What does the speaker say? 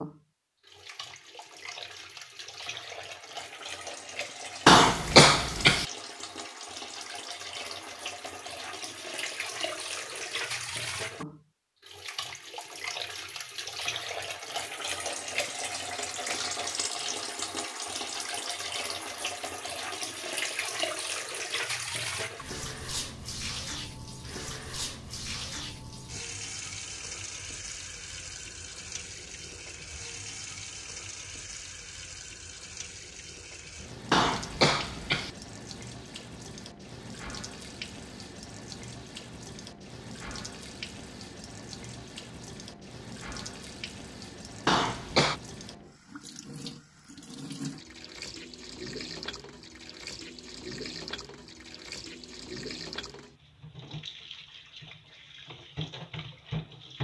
(no speech)